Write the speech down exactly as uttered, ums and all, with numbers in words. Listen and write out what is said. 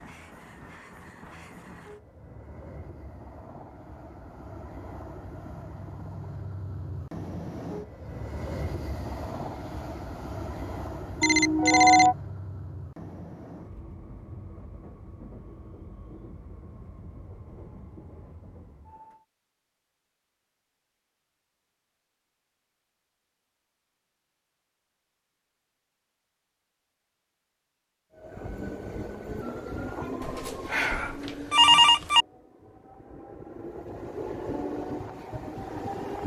(no speech)